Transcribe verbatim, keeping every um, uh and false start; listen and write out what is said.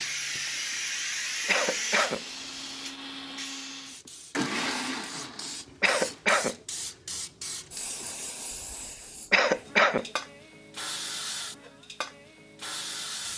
(no speech)